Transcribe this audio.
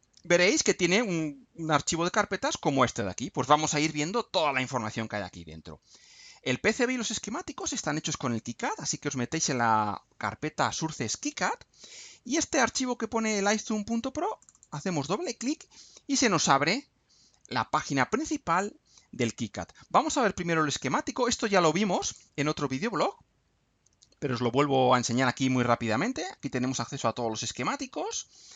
veréis que tiene un archivo de carpetas como este de aquí. Pues vamos a ir viendo toda la información que hay aquí dentro. El PCB y los esquemáticos están hechos con el KiCad, así que os metéis en la carpeta Sources KiCad y este archivo que pone Livezoom.pro, hacemos doble clic y se nos abre la página principal del KiCad. Vamos a ver primero el esquemático. Esto ya lo vimos en otro videoblog, pero os lo vuelvo a enseñar aquí muy rápidamente. Aquí tenemos acceso a todos los esquemáticos.